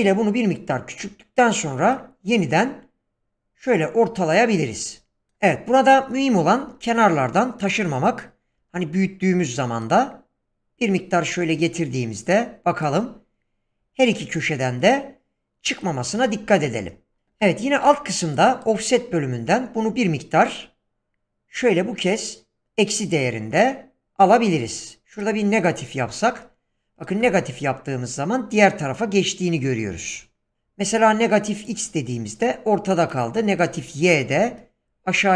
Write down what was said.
ile bunu bir miktar küçülttükten sonra yeniden şöyle ortalayabiliriz. Evet, burada mühim olan kenarlardan taşırmamak. Hani büyüttüğümüz zaman da bir miktar şöyle getirdiğimizde bakalım her iki köşeden de çıkmamasına dikkat edelim. Evet, yine alt kısımda offset bölümünden bunu bir miktar şöyle bu kez eksi değerinde alabiliriz. Şurada bir negatif yapsak, bakın negatif yaptığımız zaman diğer tarafa geçtiğini görüyoruz. Mesela negatif x dediğimizde ortada kaldı. Negatif y de aşağı